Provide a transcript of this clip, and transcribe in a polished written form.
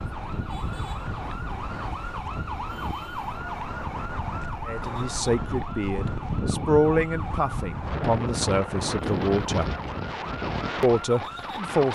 Head and his sacred beard, sprawling and puffing upon the surface of the water. Water and 4